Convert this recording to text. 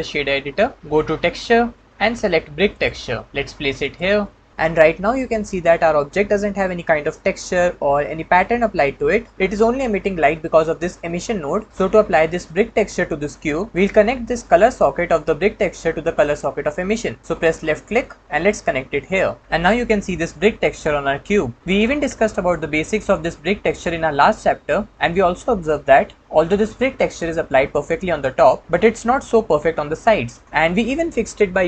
shader editor, go to texture and select brick texture. Let's place it here. And right now you can see that our object doesn't have any kind of texture or any pattern applied to it. It is only emitting light because of this emission node. So to apply this brick texture to this cube, we'll connect this color socket of the brick texture to the color socket of emission. So press left click and let's connect it here. And now you can see this brick texture on our cube. We even discussed about the basics of this brick texture in our last chapter, and we also observed that although this brick texture is applied perfectly on the top, but it's not so perfect on the sides. And we even fixed it by